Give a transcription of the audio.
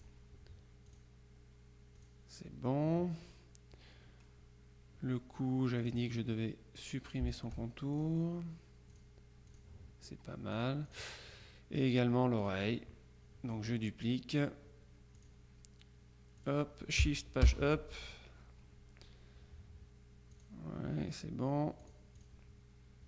C'est bon. Le coup, j'avais dit que je devais supprimer son contour. C'est pas mal. Et également l'oreille. Donc je duplique. Hop, Shift, page up. Ouais, c'est bon.